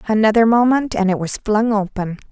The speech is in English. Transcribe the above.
Another moment and it was flung open.